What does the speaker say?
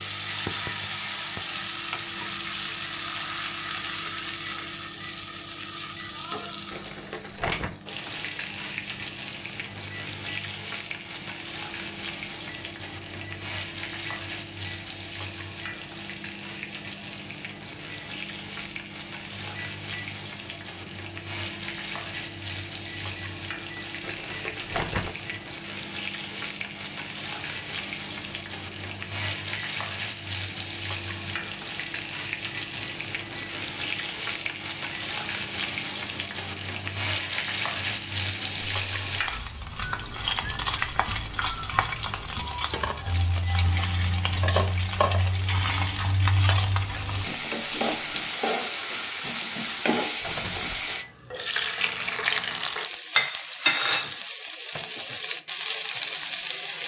(no speech)